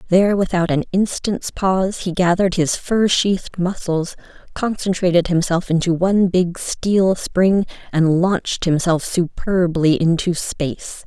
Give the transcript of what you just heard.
There, without an instant's pause, he gathered his fur-sheathed muscles, concentrated himself into one big steel spring, and launched himself superbly into space.